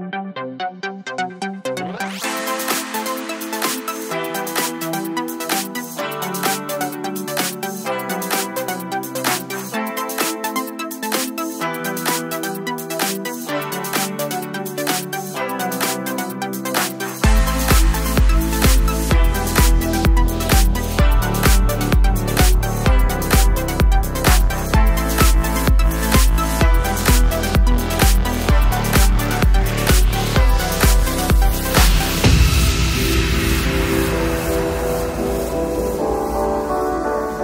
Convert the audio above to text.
(no speech)